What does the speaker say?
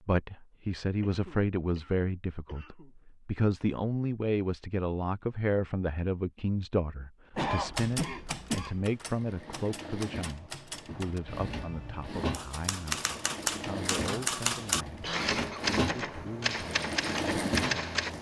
But he said he was afraid it was very difficult, because the only way was to get a lock of hair from the head of a king's daughter, to spin it, and to make from it a cloak for the giant, who lived up on the top of a high mountain.